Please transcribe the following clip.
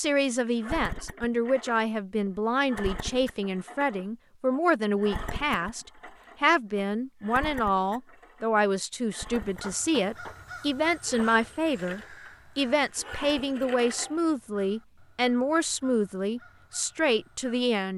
series of events under which I have been blindly chafing and fretting for more than a week past have been, one and all, though I was too stupid to see it, events in my favor, events paving the way smoothly and more smoothly straight to the end.